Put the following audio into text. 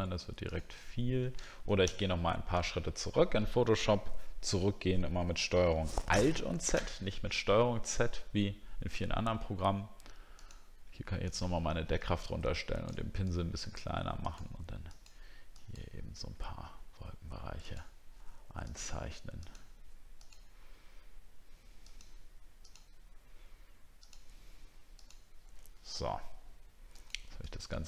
Das wird direkt viel. Oder ich gehe nochmal ein paar Schritte zurück in Photoshop. Zurückgehen immer mit Steuerung Alt und Z, nicht mit Steuerung Z wie in vielen anderen Programmen. Hier kann ich jetzt nochmal meine Deckkraft runterstellen und den Pinsel ein bisschen kleiner machen und dann hier eben so ein paar Wolkenbereiche einzeichnen. So, jetzt habe ich das Ganze